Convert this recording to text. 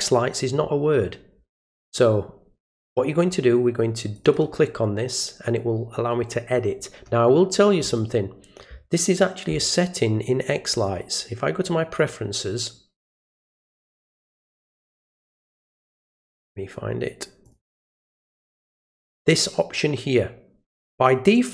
lights is not a word. So what you're going to do, we're going to double click on this and it will allow me to edit. Now I will tell you something. This is actually a setting in X-Lights. If I go to my preferences, let me find it. This option here, by default,